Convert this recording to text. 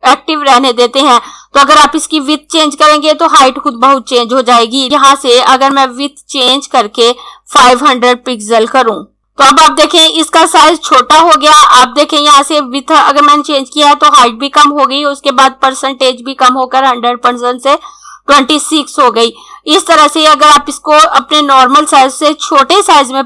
Active रहने देते हैं। तो अगर आप इसकी विड्थ चेंज करेंगे तो हाइट खुद बहुत चेंज हो जाएगी। यहाँ से अगर मैं विड्थ चेंज करके 500 पिक्सल करूं तो अब आप देखें इसका साइज छोटा हो गया। आप देखें यहाँ से विड्थ अगर मैंने चेंज किया है तो हाइट भी कम हो गई, उसके बाद परसेंटेज भी कम होकर 100% से 26 हो गई। इस तरह से अगर आप इसको अपने नॉर्मल साइज से छोटे साइज में